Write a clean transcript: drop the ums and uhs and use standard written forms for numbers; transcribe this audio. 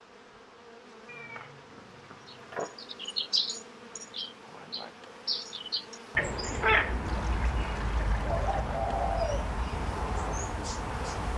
(no speech)